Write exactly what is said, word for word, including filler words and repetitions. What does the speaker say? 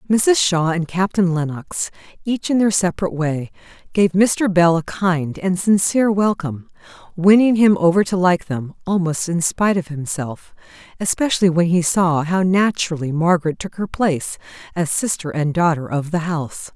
Missus Shaw and Captain Lennox, each in their separate way, gave Mister Bell a kind and sincere welcome, winning him over to like them almost in spite of himself, especially when he saw how naturally Margaret took her place as sister and daughter of the house.